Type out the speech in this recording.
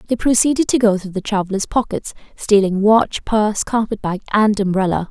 They proceeded to go through the traveller's pockets, stealing watch, purse, carpetbag and umbrella.